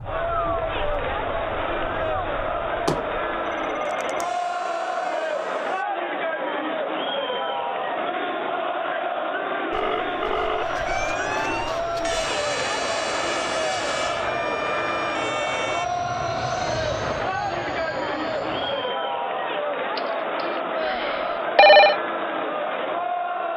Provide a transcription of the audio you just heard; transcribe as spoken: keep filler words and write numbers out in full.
(no speech)